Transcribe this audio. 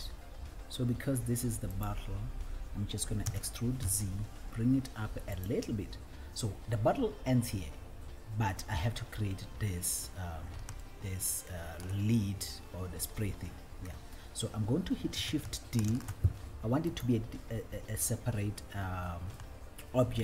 So because this is the bottle, I'm just going to extrude Z, bring it up a little bit. So the bottle ends here, but I have to create this lid or the spray thing. Yeah. So I'm going to hit Shift D. I want it to be a separate object.